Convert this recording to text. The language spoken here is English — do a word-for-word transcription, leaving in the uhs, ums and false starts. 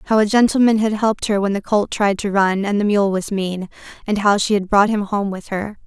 how a gentleman had helped her when the colt tried to run and the mule was mean, and how she had brought him home with her.